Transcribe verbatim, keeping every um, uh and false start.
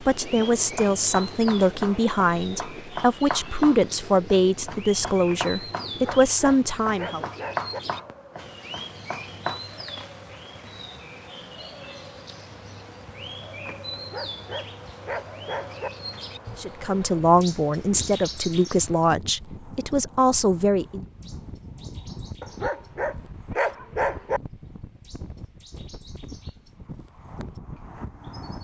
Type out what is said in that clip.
But there was still something lurking behind, of which prudence forbade the disclosure. It was some time, however. should come to Longbourn instead of to Lucas Lodge. It was also very in-